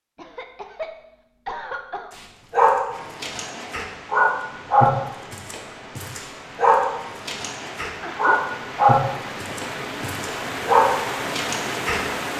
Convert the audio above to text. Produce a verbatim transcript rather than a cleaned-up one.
(no speech)